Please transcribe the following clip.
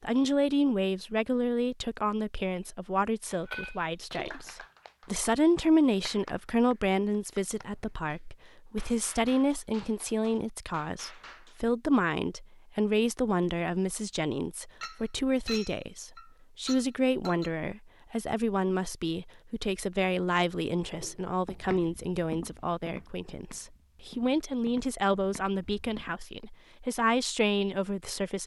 The undulating waves regularly took on the appearance of watered silk with wide stripes. The sudden termination of Colonel Brandon's visit at the park, with his steadiness in concealing its cause, filled the mind and raised the wonder of Mrs. Jennings for 2 or 3 days. She was a great wonderer, as everyone must be who takes a very lively interest in all the comings and goings of all their acquaintance. He went and leaned his elbows on the beacon housing, his eyes straying over the surface